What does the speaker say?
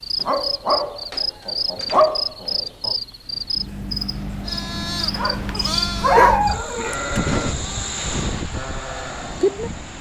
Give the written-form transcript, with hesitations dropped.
(no speech)